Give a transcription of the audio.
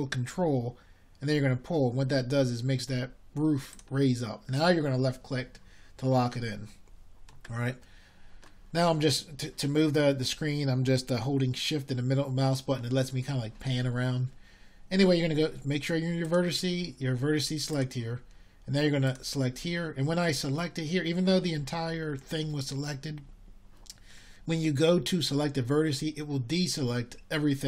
control, and then you're going to pull. And what that does is makes that roof raise up. Now you're going to left click to lock it in. All right. Now I'm just, to move the screen, I'm just holding shift in the middle mouse button. It lets me kind of like pan around. Anyway, you're going to go, make sure you're in your vertice select here. And now you're going to select here. And when I select it here, even though the entire thing was selected, when you go to select a vertice, it will deselect everything.